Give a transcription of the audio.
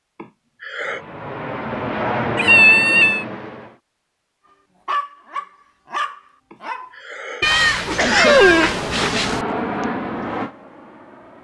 (no speech)